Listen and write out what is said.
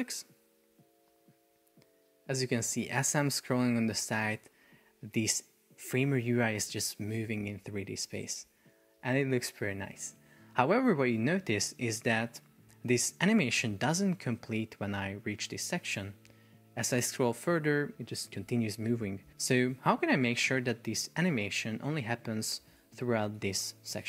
As you can see, as I'm scrolling on the site, this Framer UI is just moving in 3D space, and it looks pretty nice. However, what you notice is that this animation doesn't complete when I reach this section. As I scroll further, it just continues moving. So how can I make sure that this animation only happens throughout this section?